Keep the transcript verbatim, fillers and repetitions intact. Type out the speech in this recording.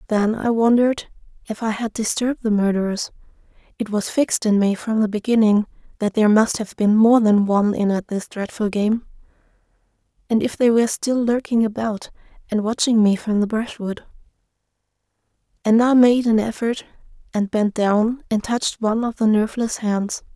Then I wondered if I had disturbed the murderers. It was fixed in me from the beginning that there must have been more than one in at this dreadful game. And if they were still lurking about and watching me from the brushwood. And I made an effort and bent down and touched one of the nerveless hands.